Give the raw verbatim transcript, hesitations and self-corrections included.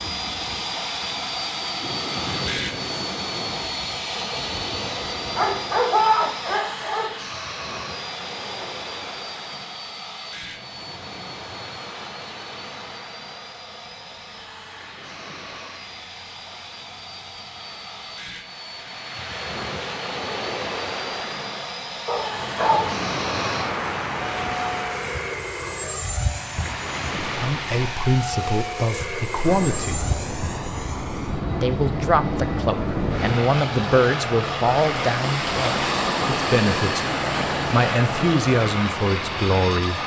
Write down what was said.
A principle of equality. They will drop the cloak, and one of the birds will fall down killing. Its benefits, my enthusiasm for its glory,